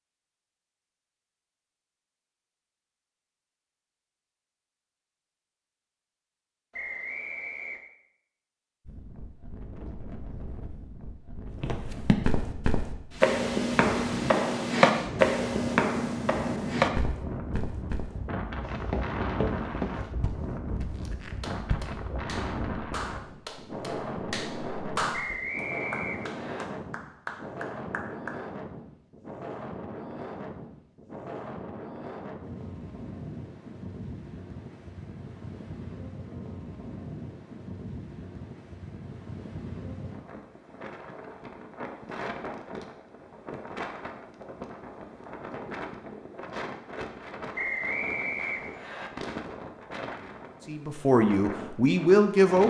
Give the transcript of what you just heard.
Before you, we will give over